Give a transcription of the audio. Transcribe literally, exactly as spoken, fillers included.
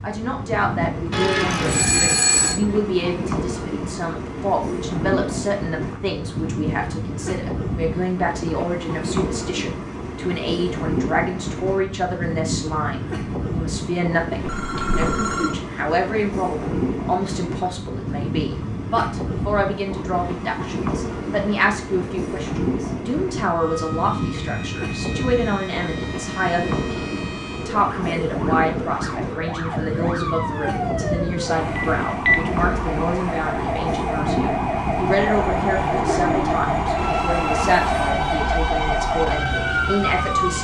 I do not doubt that with your experience, you will be able to discipline some thought which develops certain of the things which we have to consider. We are going back to the origin of superstition, to an age when dragons tore each other in their slime. We must fear nothing. No conclusion, however improbable, almost impossible it may be. But, before I begin to draw deductions, let me ask you a few questions. Doom Tower was a lofty structure, situated on an eminence high up in the peak. The top commanded a wide prospect, ranging from the hills above the river to the near side of the ground, which marked the northern boundary of ancient Mercia. He read it over carefully several times, before he was satisfied he had taken in its full entry. In an effort to